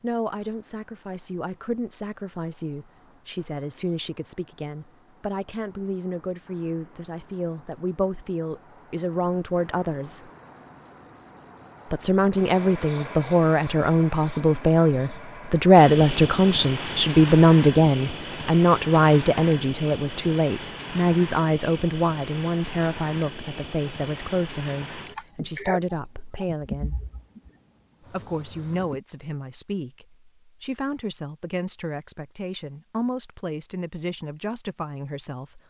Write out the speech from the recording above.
"No, I don't sacrifice you. I couldn't sacrifice you," she said as soon as she could speak again. "But I can't believe in a good for you that I feel, that we both feel, is a wrong toward others." But surmounting everything was the horror at her own possible failure, the dread lest her conscience should be benumbed again, and not rise to energy till it was too late. Maggie's eyes opened wide in one terrified look at the face that was close to hers, and she started up, pale again. "Of course you know it's of him I speak." She found herself, against her expectation, almost placed in the position of justifying herself